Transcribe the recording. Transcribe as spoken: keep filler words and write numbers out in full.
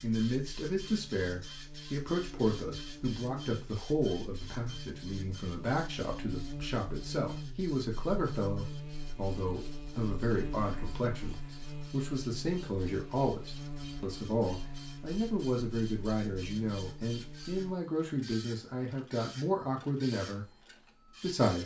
In the midst of his despair, he approached Porthos, who blocked up the whole of the passage leading from the back shop to the shop itself. He was a clever fellow, although of a very odd complexion, which was the same color as your olives. Most of all, I never was a very good rider, as you know, and in my grocery business I have got more awkward than ever. Besides,